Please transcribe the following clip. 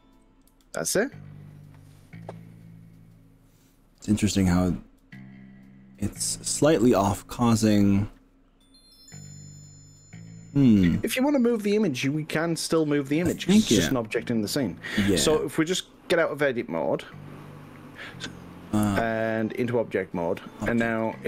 That's it. It's interesting how it's slightly off, causing... If you want to move the image, we can still move the image. It's just an object in the scene. Yeah. So if we just get out of edit mode and into object mode, and now